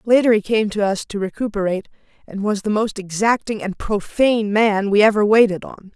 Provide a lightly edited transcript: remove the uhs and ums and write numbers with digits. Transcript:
Later he came to us to recuperate, and was the most exacting and profane man we ever waited on.